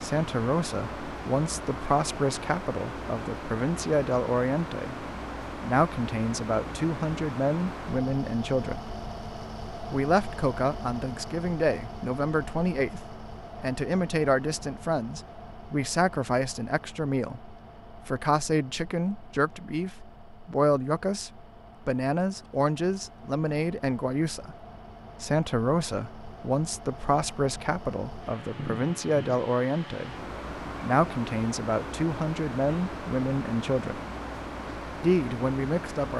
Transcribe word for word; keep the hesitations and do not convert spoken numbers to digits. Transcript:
Santa Rosa, once the prosperous capital of the Provincia del Oriente, now contains about two hundred men, women, and children. We left Coca on Thanksgiving Day, November twenty-eighth, and to imitate our distant friends, we sacrificed an extra meal: fricasseed chicken, jerked beef, boiled yuccas, bananas, oranges, lemonade, and guayusa. Santa Rosa, once the prosperous capital of the Provincia del Oriente, now contains about two hundred men, women, and children. Indeed, when we mixed up our